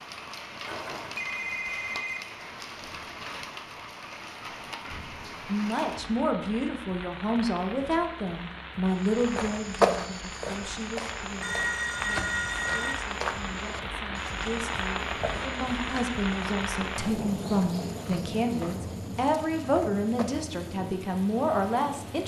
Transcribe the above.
Much more beautiful your homes are without them. My little red dove, before she was born, but my husband was also taken from me. The candidates, every voter in the district, had become more or less interested